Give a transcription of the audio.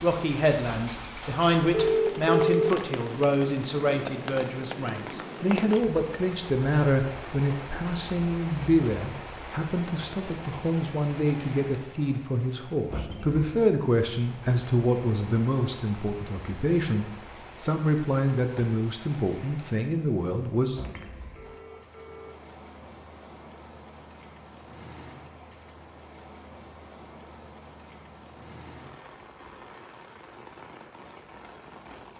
rocky headlands, behind which mountain foothills rose in serrated verdurous ranks. They had all but clinched the matter when a passing villa happened to stop at the Holmes one day to get a feed for his horse. To the third question as to what was the most important occupation, some replied that the most important thing in the world was